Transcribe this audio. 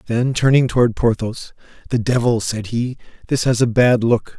Then, turning toward Porthos, "The devil," said he, "this has a bad look.